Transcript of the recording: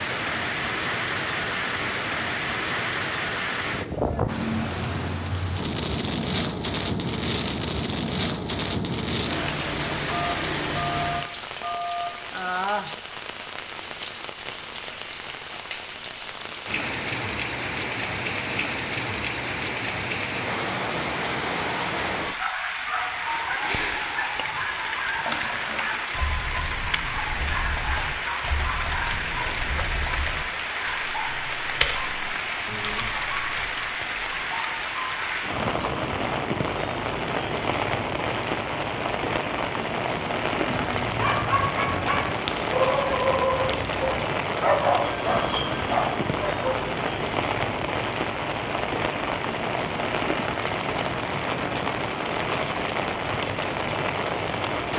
(no speech)